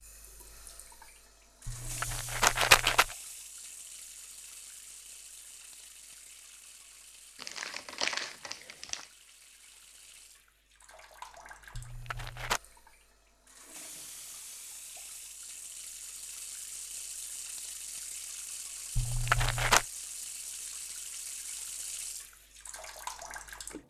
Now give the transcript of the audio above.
(no speech)